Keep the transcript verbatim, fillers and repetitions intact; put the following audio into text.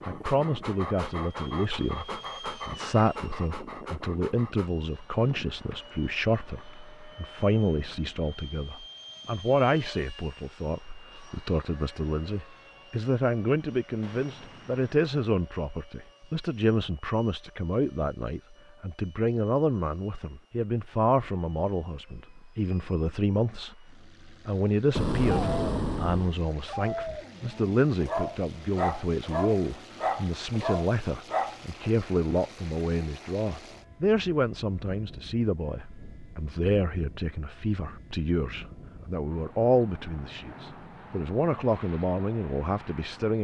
I promised to look after little Lucille, and sat with her until the intervals of consciousness grew shorter and finally ceased altogether. "And what I say, Portlethorpe," retorted Mister Lindsay, "is that I'm going to be convinced that it is his own property." Mister Jameson promised to come out that night and to bring another man with him. He had been far from a model husband, even for the three months, and when he disappeared, Anne was almost thankful. Mister Lindsay picked up Gilverthwaite's will and the Smeaton letter and carefully locked them away in his drawer. There she went sometimes to see the boy, and there he had taken a fever to yours, and that we were all between the sheets. But it's one o'clock in the morning and we'll have to be stirring